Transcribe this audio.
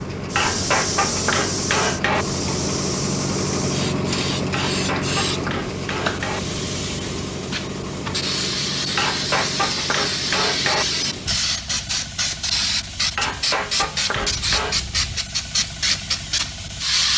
(no speech)